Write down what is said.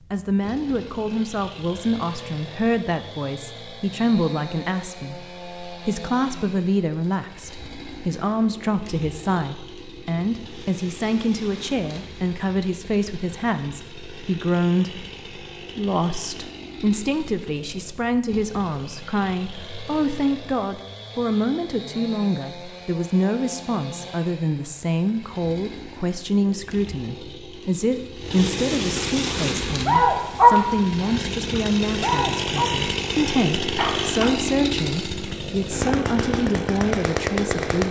As the man who had called himself Wilson Ostrom heard that voice, he trembled like an aspen. His clasp of Avida relaxed. His arms dropped to his side, and, as he sank into a chair and covered his face with his hands, he groaned, "Lost." Instinctively she sprang to his arms, crying, "Oh, thank God!" For a moment or two longer there was no response other than the same cold, questioning scrutiny, as if, instead of a sweet-faced woman, something monstrously unnatural was present, intent, so searching, yet so utterly devoid of a trace of good